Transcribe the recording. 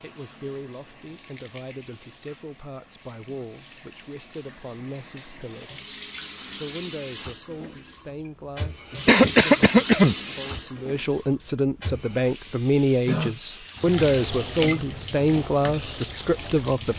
It was very lofty and divided into several parts by walls which rested upon massive pillars. The windows were filled with stained glass full of commercial incidents of the bank for many ages. Windows were filled with stained glass descriptive of the